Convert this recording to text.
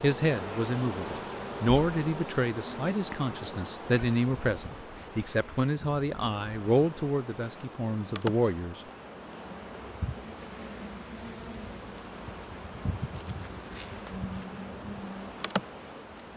His head was immovable, nor did he betray the slightest consciousness that any were present, except when his haughty eye rolled toward the dusky forms of the warriors.